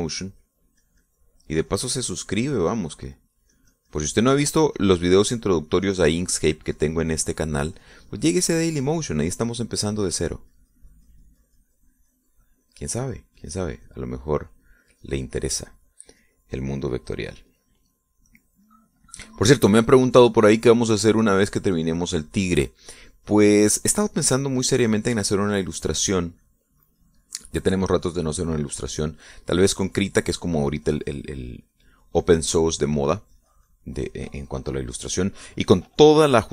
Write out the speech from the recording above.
Motion. Y de paso se suscribe, vamos, que por si usted no ha visto los videos introductorios a Inkscape que tengo en este canal, pues lléguese a Dailymotion, ahí estamos empezando de cero. ¿Quién sabe? A lo mejor le interesa el mundo vectorial. Por cierto, me han preguntado por ahí qué vamos a hacer una vez que terminemos el tigre. Pues he estado pensando muy seriamente en hacer una ilustración. Ya tenemos ratos de no hacer una ilustración. Tal vez con Krita, que es como ahorita el open source de moda en cuanto a la ilustración. Y con toda la